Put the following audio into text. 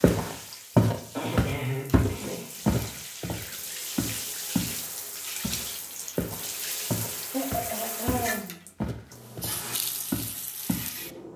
(no speech)